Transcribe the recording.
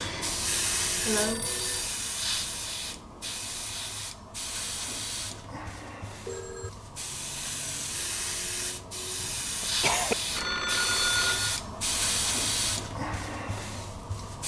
Hello?